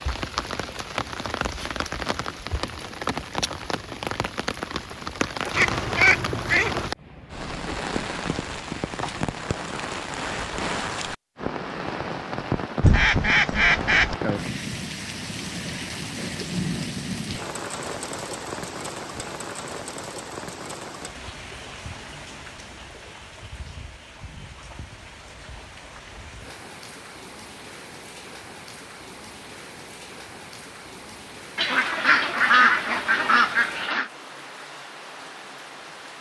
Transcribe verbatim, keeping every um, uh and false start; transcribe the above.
(no speech)